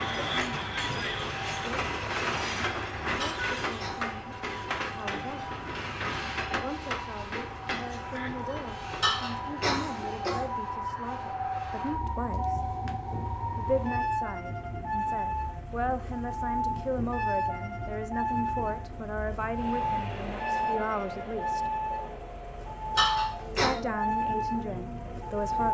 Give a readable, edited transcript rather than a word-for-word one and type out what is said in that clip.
That's interesting. However, once a child has been an adult, even then you regret the slaughter, but not twice. The big knight sighed, and said, "Well, unless I am to kill him over again, there is nothing for it but our abiding with him for the next few hours at least." He sat down and ate and drank, though his heart